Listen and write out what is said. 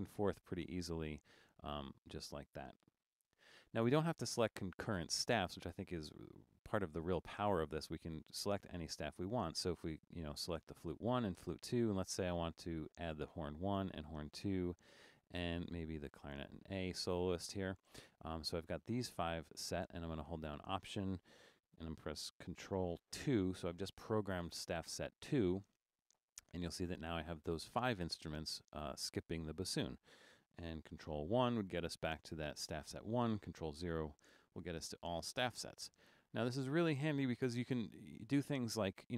and forth pretty easily, just like that. Now, we don't have to select concurrent staffs, which I think is part of the real power of this. We can select any staff we want. So if we, select the flute 1 and flute 2, and let's say I want to add the horn 1 and horn 2, and maybe the clarinet and A soloist here. So I've got these 5 set, and I'm going to hold down Option, and I'm press Control 2. So I've just programmed staff set 2, and you'll see that now I have those 5 instruments skipping the bassoon. And Control 1 would get us back to that staff set 1. Control 0 will get us to all staff sets. Now this is really handy because you can do things like,